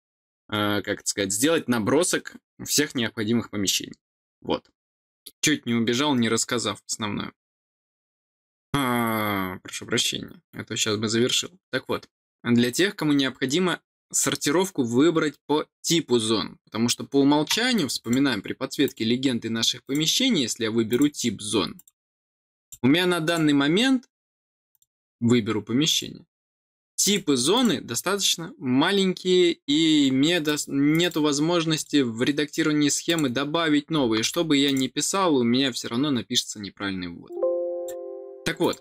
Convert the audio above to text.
как это сказать, сделать набросок всех необходимых помещений. Вот. Чуть не убежал, не рассказав основное. Прошу прощения, это сейчас бы завершил. Так вот, для тех, кому необходимо сортировку выбрать по типу зон, потому что по умолчанию, вспоминаем при подсветке легенды наших помещений, если я выберу тип зон, у меня на данный момент, выберу помещение, типы зоны достаточно маленькие, и нету возможности в редактировании схемы добавить новые. Что бы я ни писал, у меня все равно напишется неправильный ввод. Так вот,